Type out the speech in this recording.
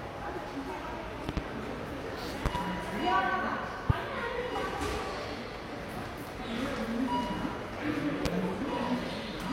(no speech)